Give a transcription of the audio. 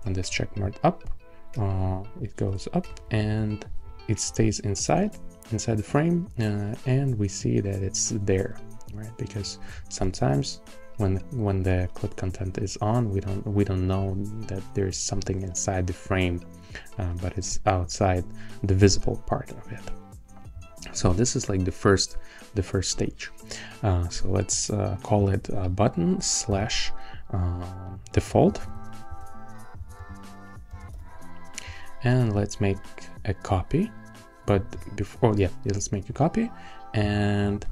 on this check mark up, it goes up and it stays inside the frame, and we see that it's there, right? Because sometimes when the clip content is on, we don't know that there's something inside the frame, but it's outside the visible part of it. So this is like the first stage. So let's call it button slash default, and let's make a copy. But before, let's make a copy, and